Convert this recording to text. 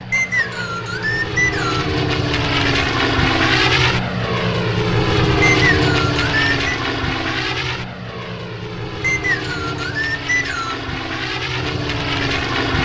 (no speech)